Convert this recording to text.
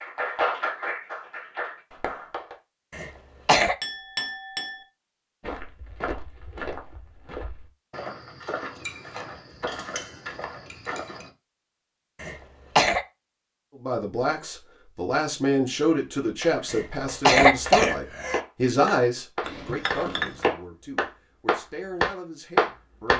By the blacks, the last man showed it to the chaps that passed it on to Starlight. His eyes, great dark ones they were too, were staring out of his head.